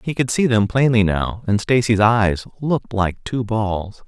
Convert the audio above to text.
He could see them plainly now, and Stacy's eyes looked like two balls.